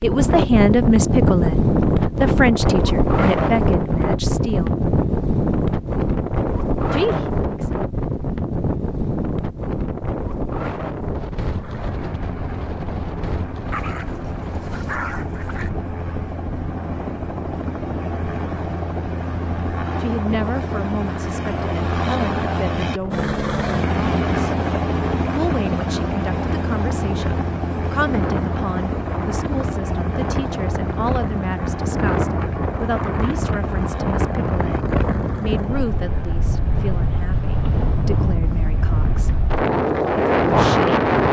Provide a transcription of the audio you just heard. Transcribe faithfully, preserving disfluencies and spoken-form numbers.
It was the hand of Miss Picolet, the French teacher, and it beckoned Madge Steele. "Gee!" exclaimed she had never for a moment suspected that Helen had been the donor of her cool way in which she conducted the conversation, commenting upon the school system, the teachers, and all other matters discussed, without the least reference to Miss Picolet, made Ruth, at least, feel unhappy, declared Mary Cox. If it were she,